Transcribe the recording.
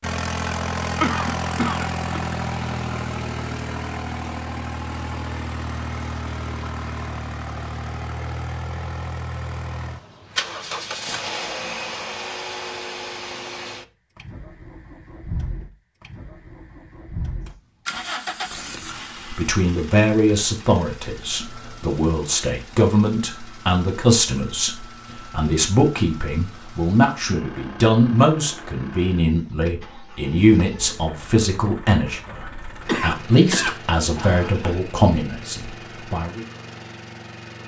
Between the various authorities, the world state government and the customers, and this bookkeeping will naturally be done most conveniently in units of physical energy, at least as a veritable communism.